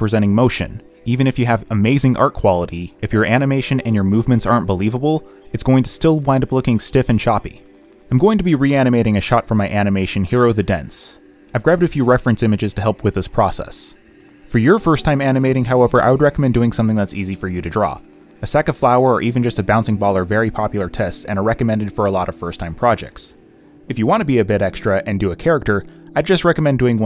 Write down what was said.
presenting motion. Even if you have amazing art quality, if your animation and your movements aren't believable, it's going to still wind up looking stiff and choppy. I'm going to be reanimating a shot from my animation Hero the Dense. I've grabbed a few reference images to help with this process. For your first time animating, however, I would recommend doing something that's easy for you to draw. A sack of flour or even just a bouncing ball are very popular tests and are recommended for a lot of first time projects. If you want to be a bit extra and do a character, I'd just recommend doing one